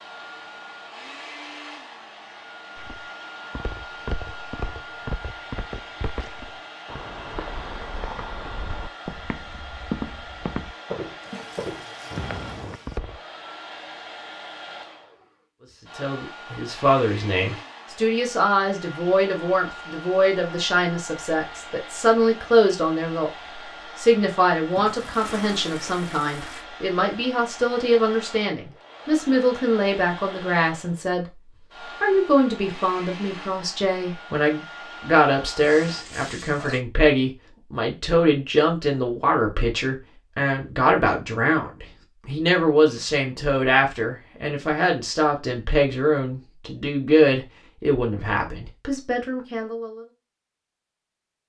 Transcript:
Tell his father's name. Studious eyes, devoid of warmth, devoid of the shyness of sex, that suddenly closed on their look, signified a want of comprehension of some kind. It might be hostility of understanding. Miss Middleton lay back on the grass and said, "Are you going to be fond of me, Crossjay?" When I got upstairs, after comforting Peggy, my toad had jumped in the water pitcher and got about drowned. He never was the same toad after, and if I hadn't stopped in Peg's room to do good, it wouldn't have happened. His bedroom candle a little.